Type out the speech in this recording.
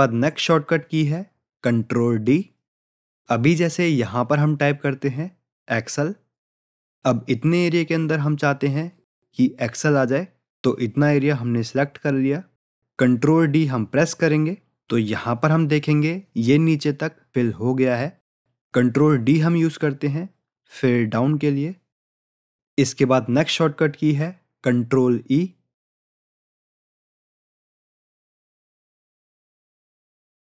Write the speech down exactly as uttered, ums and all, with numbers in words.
बाद next shortcut की है कंट्रोल डी। अभी जैसे यहाँ पर हम टाइप करते हैं एक्सेल, अब इतने एरिया के अंदर हम चाहते हैं कि एक्सेल आ जाए, तो इतना एरिया हमने सिलेक्ट कर लिया। कंट्रोल डी हम प्रेस करेंगे तो यहाँ पर हम देखेंगे ये नीचे तक फिल हो गया है। कंट्रोल डी हम यूज़ करते हैं फिर डाउन के लिए। इसके बाद नेक्स्ट शॉर्टकट की है कंट्रोल ई।